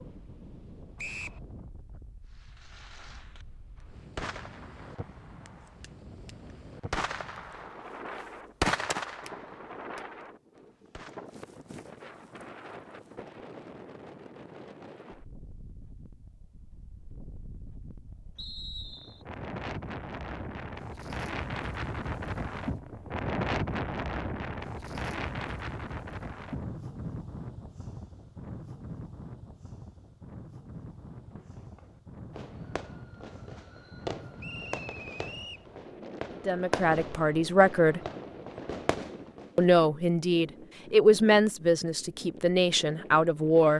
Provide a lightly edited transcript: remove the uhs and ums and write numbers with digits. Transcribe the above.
Democratic Party's record. No, indeed. It was men's business to keep the nation out of war.